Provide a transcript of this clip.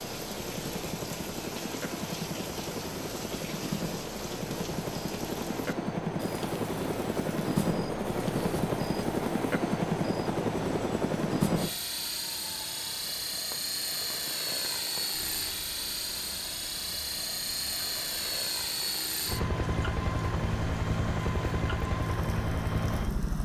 (no speech)